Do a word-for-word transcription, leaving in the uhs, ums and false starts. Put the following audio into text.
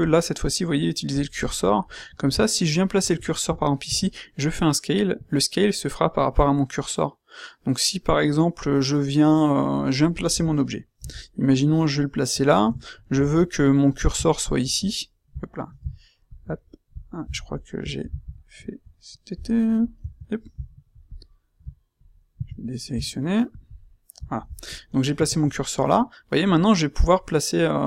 Là, cette fois-ci, vous voyez, utiliser le curseur, comme ça, si je viens placer le curseur par exemple ici, je fais un scale, le scale se fera par rapport à mon curseur. Donc si par exemple, je viens, euh, je viens placer mon objet, imaginons je vais le placer là, je veux que mon curseur soit ici, hop là, hop, ah, je crois que j'ai fait, c'était, hop, je vais désélectionner, voilà, donc j'ai placé mon curseur là, vous voyez, maintenant je vais pouvoir placer, euh,